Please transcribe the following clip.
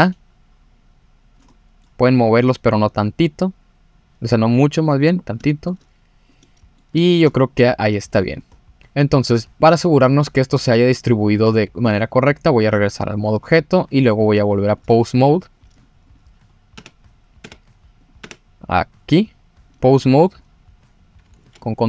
Pueden moverlos, pero no tantito. O sea, no mucho, más bien, tantito. Y yo creo que ahí está bien. Entonces, para asegurarnos que esto se haya distribuido de manera correcta, voy a regresar al modo objeto y luego voy a volver a Pose Mode. Aquí, Pose Mode, con